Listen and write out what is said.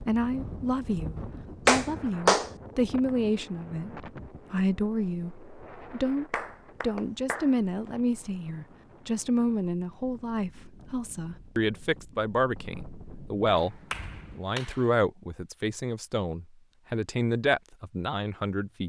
And I love you. I love you. The humiliation of it. I adore you. Don't. Just a minute. Let me stay here. Just a moment in a whole life. Elsa. Period fixed by Barbicane. The well, lined throughout with its facing of stone, had attained the depth of 900 feet.